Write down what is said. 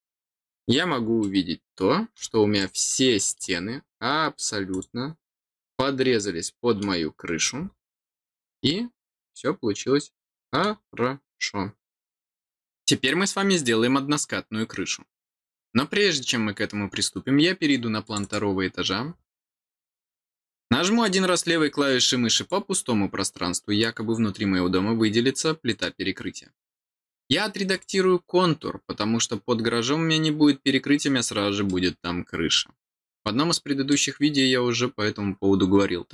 я могу увидеть то, что у меня все стены абсолютно подрезались под мою крышу. И все получилось хорошо. Теперь мы с вами сделаем односкатную крышу. Но прежде чем мы к этому приступим, я перейду на план второго этажа. Нажму один раз левой клавишей мыши по пустому пространству, якобы внутри моего дома выделится плита перекрытия. Я отредактирую контур, потому что под гаражом у меня не будет перекрытия, у меня сразу же будет там крыша. В одном из предыдущих видео я уже по этому поводу говорил.